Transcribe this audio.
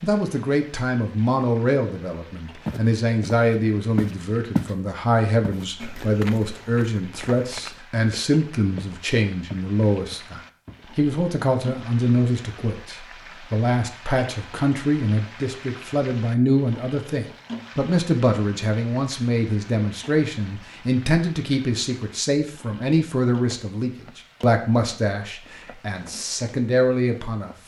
That was the great time of monorail development, and his anxiety was only diverted from the high heavens by the most urgent threats and symptoms of change in the lowest sky. He was horticulture under notice to quit, the last patch of country in a district flooded by new and other things. But Mr. Butteridge, having once made his demonstration, intended to keep his secret safe from any further risk of leakage. Black mustache, and secondarily upon a